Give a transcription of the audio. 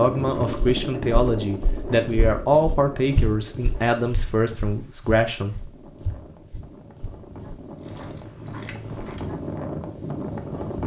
dogma of Christian theology that we are all partakers in Adam's first transgression.